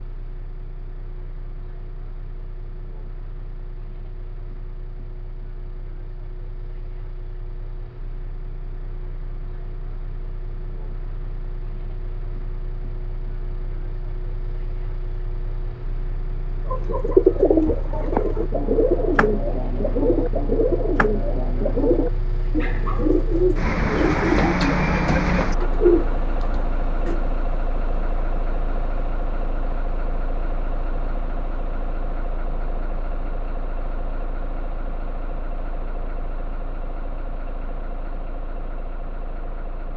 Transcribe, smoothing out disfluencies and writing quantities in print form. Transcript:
(no speech)